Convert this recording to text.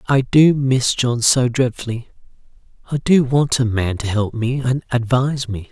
I do miss John so dreadfully. I do want a man to help me and advise me.